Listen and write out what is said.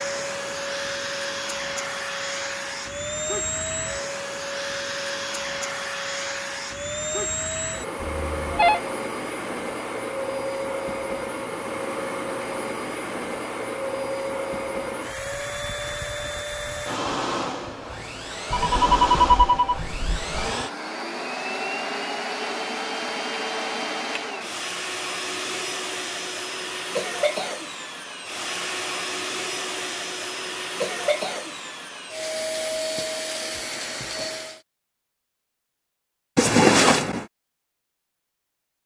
(no speech)